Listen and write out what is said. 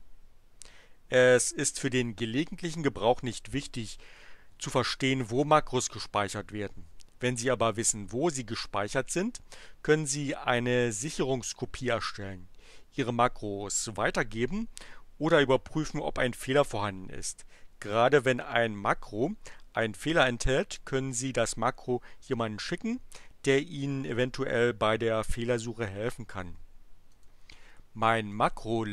Es ist für den gelegentlichen Gebrauch nicht wichtig, zu verstehen, wo Makros gespeichert werden. Wenn Sie aber wissen, wo sie gespeichert sind, können Sie eine Sicherungskopie erstellen, Ihre Makros weitergeben oder überprüfen, ob ein Fehler vorhanden ist. Gerade wenn ein Makro einen Fehler enthält, können Sie das Makro jemanden schicken, der Ihnen eventuell bei der Fehlersuche helfen kann. Mein Makro